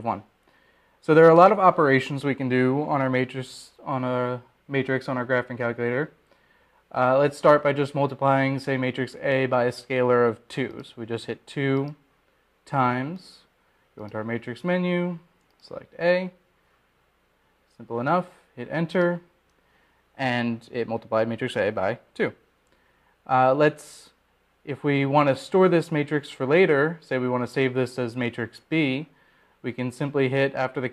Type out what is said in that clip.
1. So there are a lot of operations we can do on our matrix on our graphing calculator. Let's start by just multiplying, say, matrix A by a scalar of 2. So we just hit 2 times, go into our matrix menu, select A, simple enough, hit enter, and it multiplied matrix A by 2. If we want to store this matrix for later, say we want to save this as matrix B, we can simply hit, after the